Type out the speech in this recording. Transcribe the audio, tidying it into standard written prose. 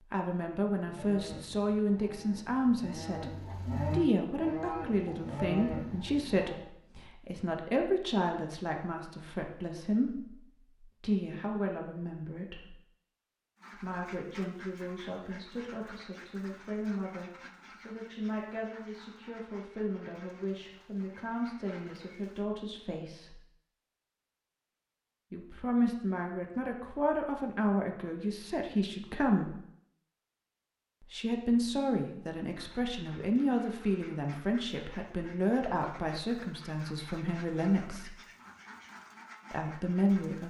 I remember when I first saw you in Dixon's arms, I said, "Dear, what an ugly little thing." And she said, "It's not every child that's like Master Fred, bless him." Dear, how well I remember it. Margaret gently rose up and stood opposite to her frail mother, so that she might gather the secure fulfillment of her wish from the calm steadiness of her daughter's face. "You promised, Margaret, not a quarter of an hour ago. You said he should come." She had been sorry that an expression of any other feeling than friendship had been lured out by circumstances from Henry Lennox. Out the memory of